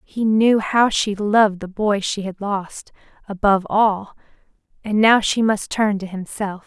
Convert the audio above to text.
He knew how she loved the boy she had lost, above all, and now she must turn to himself.